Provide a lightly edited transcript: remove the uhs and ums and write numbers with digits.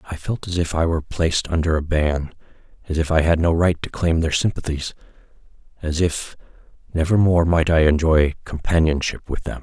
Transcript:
I felt as if I were placed under a ban, as if I had no right to claim their sympathies, as if nevermore might I enjoy companionship with them.